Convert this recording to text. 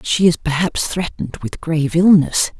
She is perhaps threatened with grave illness.